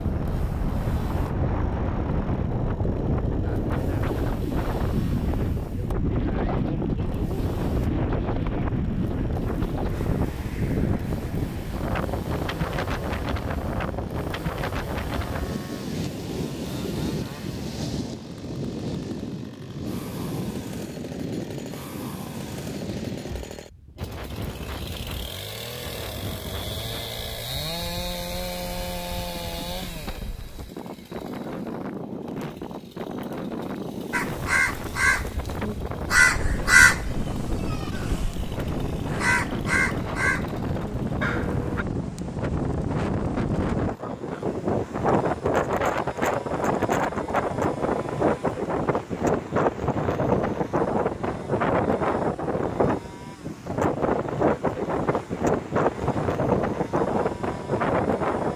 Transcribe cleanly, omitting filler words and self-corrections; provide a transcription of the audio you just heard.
(no speech)